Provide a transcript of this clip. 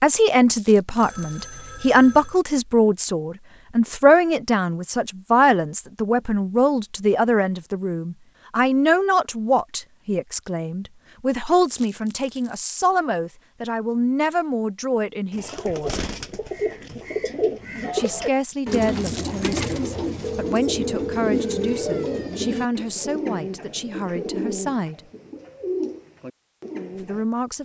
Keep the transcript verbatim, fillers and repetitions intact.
As he entered the apartment, he unbuckled his broadsword, and throwing it down with such violence that the weapon rolled to the other end of the room, "I know not what," he exclaimed, "withholds me from taking a solemn oath that I will never more draw it in his cause." She scarcely dared look at her mistress, but when she took courage to do so, she found her so white that she hurried to her side. The remarks of